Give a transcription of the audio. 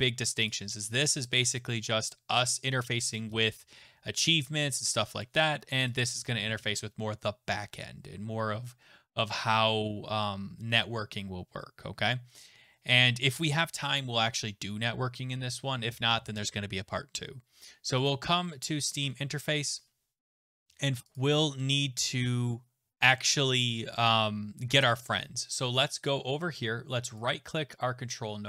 big distinctions is this is basically just us interfacing with achievements and stuff like that. And this is going to interface with more of the back end and more of how networking will work. Okay. And if we have time, we'll actually do networking in this one. If not, then there's going to be a part 2. So we'll come to Steam interface and we'll need to actually get our friends. So let's go over here. Let's right click our control node.